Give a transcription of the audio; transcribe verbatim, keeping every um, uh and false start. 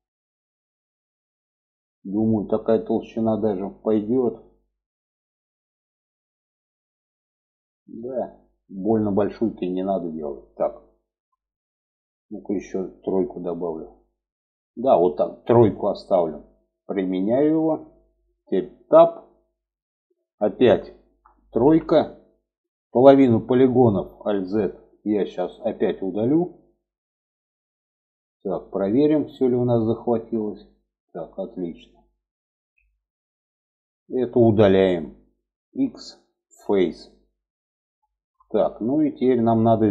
Думаю, такая толщина даже пойдет. Да, больно большую-то и не надо делать. Так. Ну-ка еще тройку добавлю. Да, вот так, тройку оставлю. Применяю его. Теперь тап. Опять тройка. Половину полигонов Alt-Z я сейчас опять удалю. Так, проверим, все ли у нас захватилось. Так, отлично. Это удаляем. X Face. Так, ну и теперь нам надо